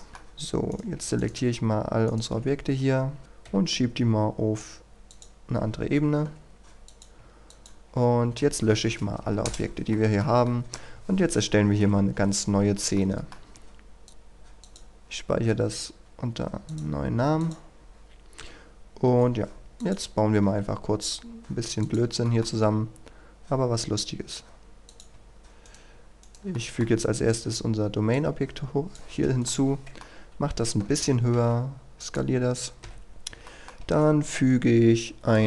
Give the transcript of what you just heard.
So, jetzt selektiere ich mal all unsere Objekte hier und schiebe die mal auf eine andere Ebene. Und jetzt lösche ich mal alle Objekte, die wir hier haben. Und jetzt erstellen wir hier mal eine ganz neue Szene. Ich speichere das unter neuen Namen. Und ja, jetzt bauen wir mal einfach kurz ein bisschen Blödsinn hier zusammen, aber was Lustiges. Ich füge jetzt als erstes unser Domain-Objekt hier hinzu, mache das ein bisschen höher, skaliere das. Dann füge ich ein